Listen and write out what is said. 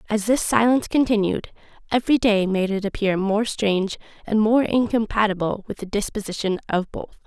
As this silence continued, every day made it appear more strange and more incompatible with the disposition of both.